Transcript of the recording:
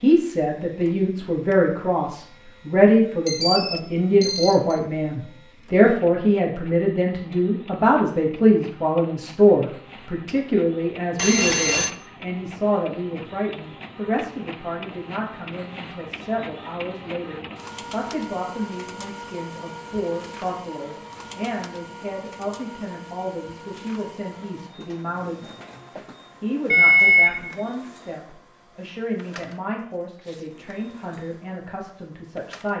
He said that the Utes were very cross, ready for the blood of Indian or white man. Therefore he had permitted them to do about as they pleased while in the store, particularly as we were there, and he saw that we were frightened. The rest of the party did not come in until several hours later. Buck had brought the meat and skins of 4 buffalo, and the head of Lieutenant Alden's, which he will send east to be mounted. He would not go back 1 step, assuring me that my horse was a trained hunter and accustomed to such sights.